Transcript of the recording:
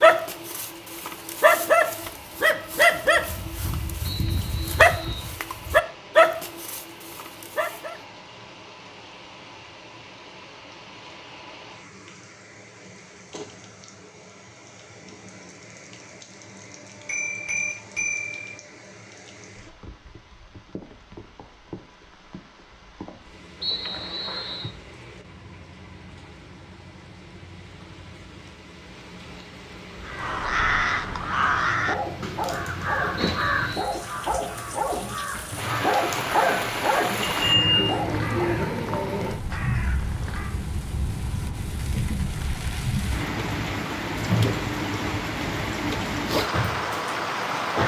(no speech)